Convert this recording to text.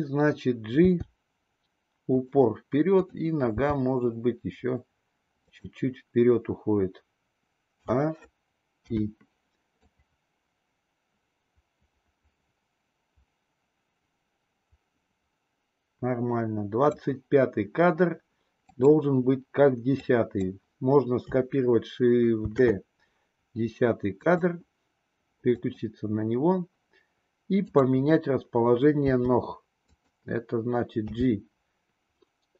Значит, G, упор вперед, и нога может быть еще чуть-чуть вперед уходит. А, И. Нормально. 25-й кадр должен быть как 10-й. Можно скопировать Shift-D 10-й кадр, переключиться на него и поменять расположение ног. Это значит G